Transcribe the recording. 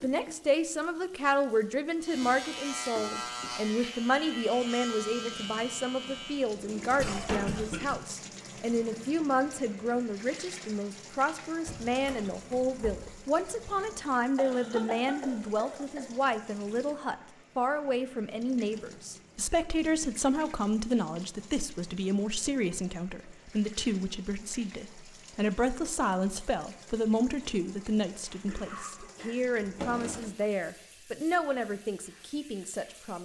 The next day, some of the cattle were driven to market and sold, and with the money the old man was able to buy some of the fields and gardens round his house, and in a few months had grown the richest and most prosperous man in the whole village. Once upon a time there lived a man who dwelt with his wife in a little hut, far away from any neighbors. The spectators had somehow come to the knowledge that this was to be a more serious encounter than the two which had preceded it, and a breathless silence fell for the moment or two that the knights stood in place. Here and promises there, but no one ever thinks of keeping such promises.